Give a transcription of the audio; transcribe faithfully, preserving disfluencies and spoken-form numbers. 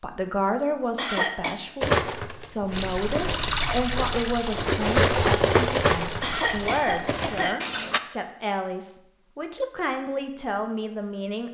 But the garter was so bashful, so modest, and thought it was a strange question. Word, sir, said Alice. Would you kindly tell me the meaning